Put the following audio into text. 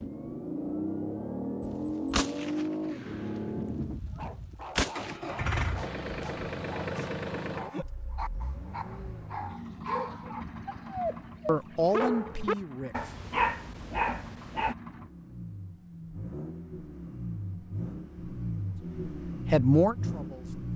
For Olin P. Rick. Had more troubles